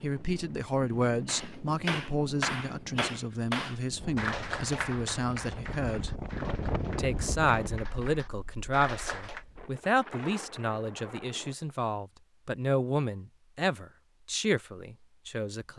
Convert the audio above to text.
He repeated the horrid words, marking the pauses and the utterances of them with his finger, as if they were sounds that he heard. Take sides in a political controversy, without the least knowledge of the issues involved, but no woman ever cheerfully chose a